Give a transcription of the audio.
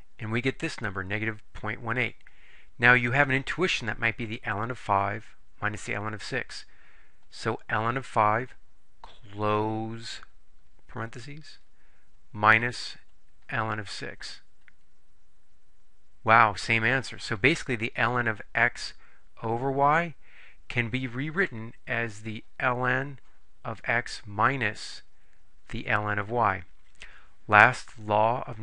And we get this number, negative 0.18. Now you have an intuition that might be the ln of 5 minus the ln of 6. So ln of 5, close parentheses, minus ln of 6. Wow, same answer. So basically the ln of x over y can be rewritten as the ln of x minus the ln of y. Last law of